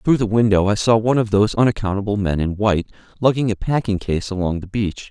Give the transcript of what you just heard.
Through the window, I saw one of those unaccountable men in white lugging a packing case along the beach.